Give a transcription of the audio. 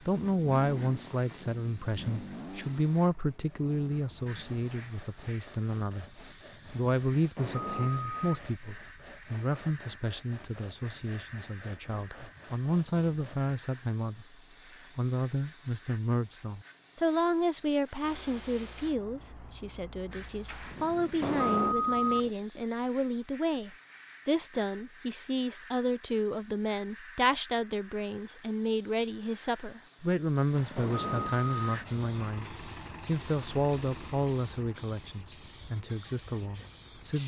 Don't know why one slight set of impression should be more particularly associated with a place than another, though I believe this obtains with most people, in reference especially to the associations of their childhood. On one side of the fire sat my mother, on the other Mr. Murdstone. "So long as we are passing through the fields," she said to Odysseus, "follow behind with my maidens, and I will lead the way." This done, he seized other 2 of the men, dashed out their brains, and made ready his supper. The great remembrance by which that time is marked in my mind seems to have swallowed up all lesser recollections, and to exist alone.